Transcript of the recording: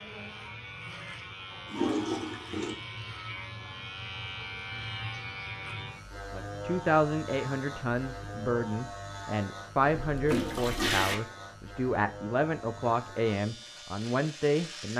With 2,800 tons burden and 500 horsepower, was due at 11 o'clock a.m. on Wednesday, the